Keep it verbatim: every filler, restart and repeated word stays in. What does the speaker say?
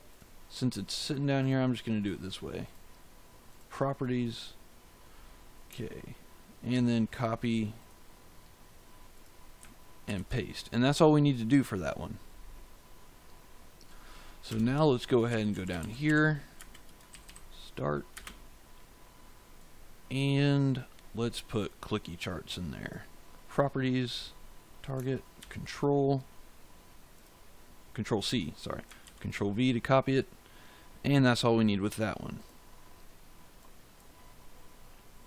since it's sitting down here, I'm just going to do it this way. Properties. Okay. And then copy and paste. And that's all we need to do for that one. So now let's go ahead and go down here. Start. And let's put clicky charts in there. Properties, target, control, control C, sorry. Control V to copy it. And that's all we need with that one.